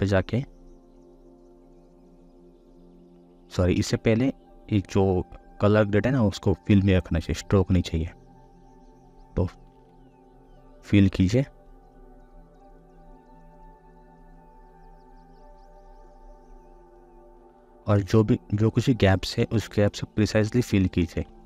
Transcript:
पे जाके, सॉरी इससे पहले एक जो कलर ग्रेड है ना उसको फिल में रखना चाहिए, स्ट्रोक नहीं चाहिए। तो फिल कीजिए, और जो कुछ गैप्स है उस गैप से प्रिसाइजली फिल कीजिए।